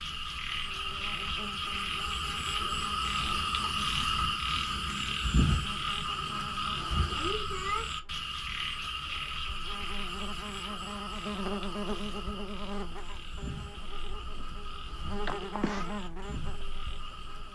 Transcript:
(no speech)